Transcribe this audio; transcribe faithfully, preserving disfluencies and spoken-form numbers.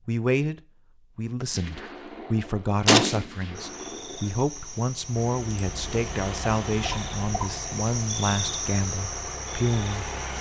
We waited, we listened, we forgot our sufferings. We hoped once more we had staked our salvation on this one last gamble, purely,